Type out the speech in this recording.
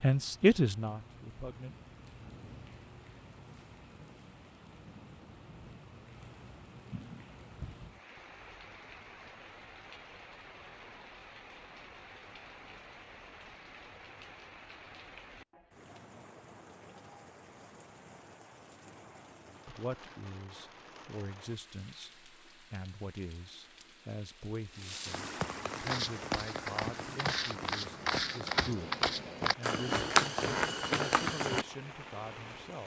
Hence it is not repugnant. What is for existence, and what is, as Boethius says, intended by God in creatures, is good, and is in perfect assimilation to God himself.